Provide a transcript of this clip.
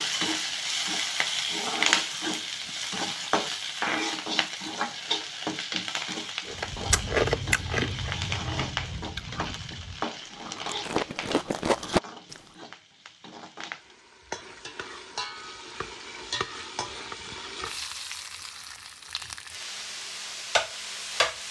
(no speech)